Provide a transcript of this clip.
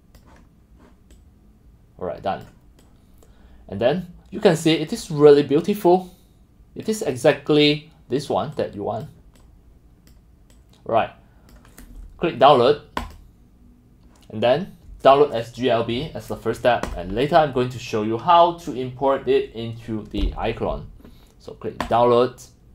Alright, done. And then you can see it is really beautiful. It is exactly this one that you want. Right, click download, and then download as GLB as the first step, and later I'm going to show you how to import it into the iClone. So click download,